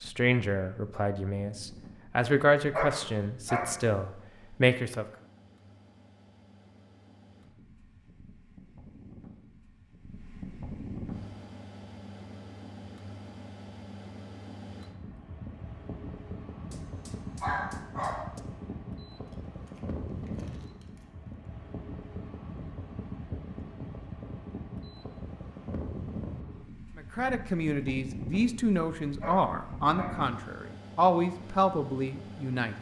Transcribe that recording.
"Stranger," replied Eumaeus, "as regards your question, sit still. Make yourself..." Democratic communities, these two notions are, on the contrary, always palpably united.